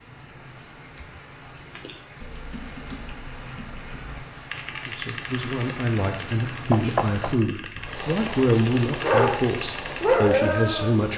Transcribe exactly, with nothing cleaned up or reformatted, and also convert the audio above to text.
So this one I like and whom I approved. Why will Moula try force, though she has so much